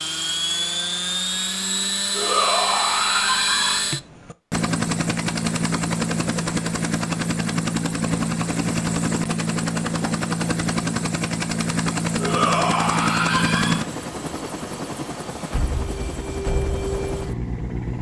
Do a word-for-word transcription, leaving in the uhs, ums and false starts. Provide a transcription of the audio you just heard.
(no speech)